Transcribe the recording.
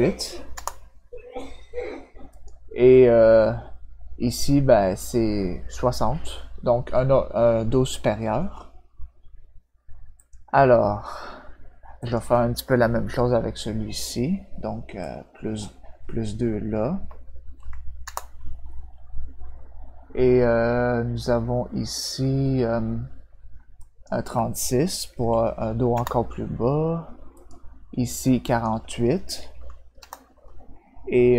Et ici, ben, c'est 60. Donc, un Do supérieur. Alors, je vais faire un petit peu la même chose avec celui-ci. Donc, plus 2 là. Et nous avons ici un 36 pour un Do encore plus bas. Ici 48. Et